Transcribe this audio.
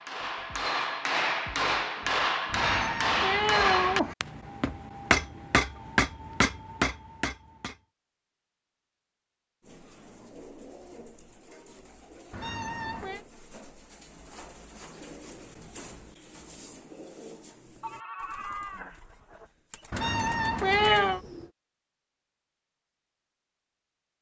Meow.